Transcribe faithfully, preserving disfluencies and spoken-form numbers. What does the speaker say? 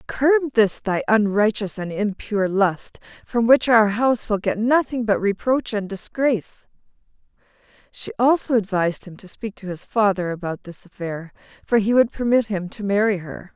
Curb this thy unrighteous and impure lust, from which our house will get nothing but reproach and disgrace." She also advised him to speak to his father about this affair, for he would permit him to marry her.